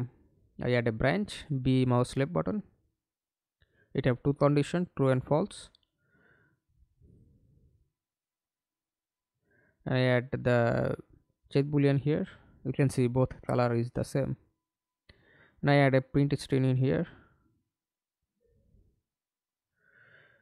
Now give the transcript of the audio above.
I add a branch, B mouse left button. It have two conditions, true and false. I add the check boolean here. You can see both color is the same. And I add a print string in here.